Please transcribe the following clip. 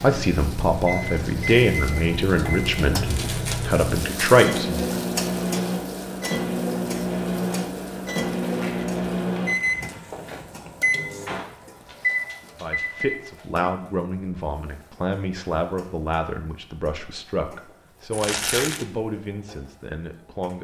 I see them pop off every day in Remainder and Richmond, cut up into tripes. By fits of loud groaning and vomiting, clammy slaver of the lather in which the brush was struck. So I carried the boat of incense then at Clonga